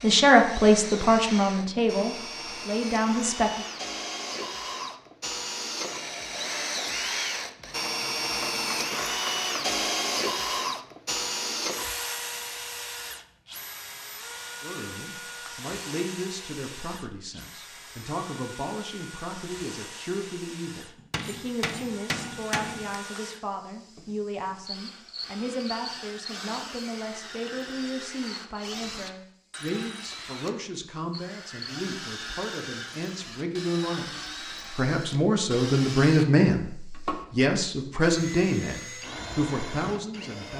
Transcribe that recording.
The sheriff placed the parchment on the table, laid down his spectacles. Might lay this to their property sense, and talk of abolishing property as a cure for the evil. The king of Tunis tore out the eyes of his father, Muley Assem, and his ambassadors have not been the less favorably received by the emperor. Raids, ferocious combats, and loot are part of an ant's regular life, perhaps more so than the brain of man. Yes, of present-day men, who for thousands and thousands